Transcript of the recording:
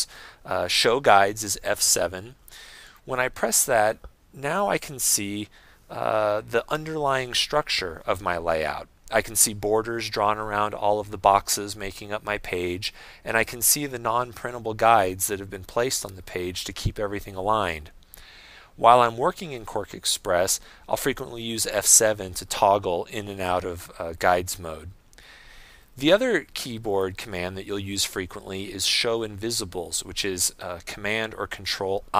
Show guides is F7. When I press that, now I can see the underlying structure of my layout. I can see borders drawn around all of the boxes making up my page, and I can see the non-printable guides that have been placed on the page to keep everything aligned. While I'm working in QuarkXPress, I'll frequently use F7 to toggle in and out of guides mode. The other keyboard command that you'll use frequently is Show Invisibles, which is Command or Control